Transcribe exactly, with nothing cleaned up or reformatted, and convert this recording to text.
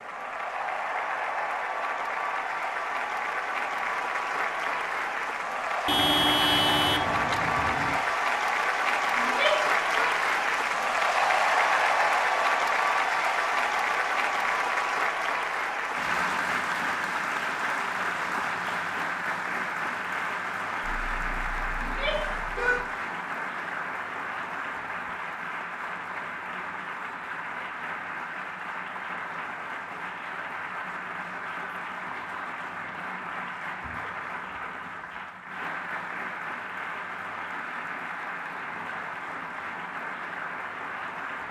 (no speech)